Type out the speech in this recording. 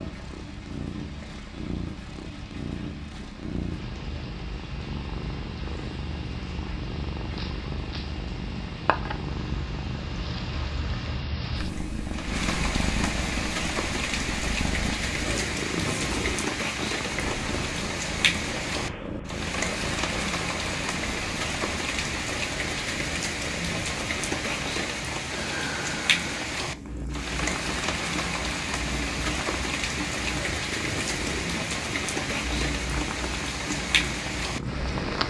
(no speech)